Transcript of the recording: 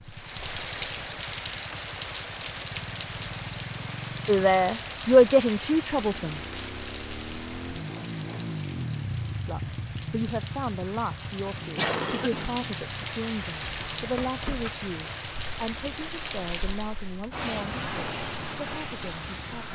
There. You are getting too troublesome. Flux, for you have found the last Yorkie to give part of it to Crimson, but the latter refused, and taking his sails and mounting once more on his ship, set out again on his travels.